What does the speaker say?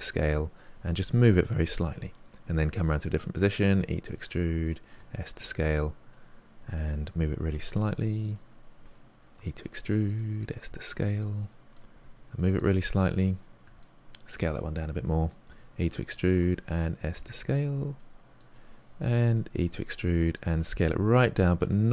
scale and just move it very slightly, and then come around to a different position, E to extrude, S to scale, and move it really slightly, E to extrude, S to scale, and move it really slightly, scale that one down a bit more, E to extrude and S to scale, and E to extrude and scale it right down, but